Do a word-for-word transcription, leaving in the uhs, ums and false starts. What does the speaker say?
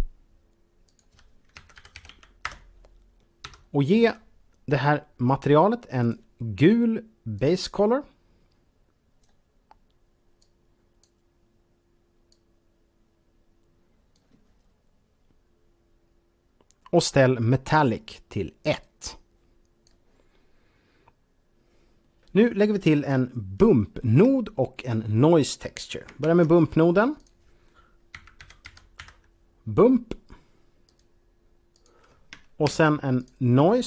Och ge det här materialet en gul base color. Och ställ metallic till ett. Nu lägger vi till en bump-nod och en noise texture. Börjar med bump-noden. Bump. Och sen en noise